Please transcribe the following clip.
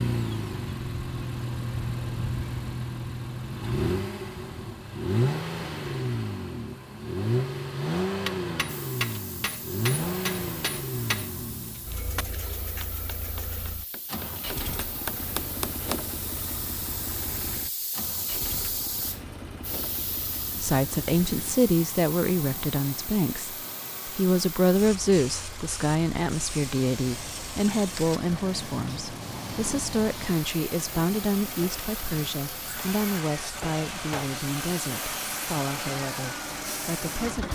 Sites of ancient cities that were erected on its banks. He was a brother of Zeus, the sky and atmosphere deity, and had bull and horse forms. This historic country is bounded on the east by Persia and on the west by the Arabian Desert. Follow, however, that the present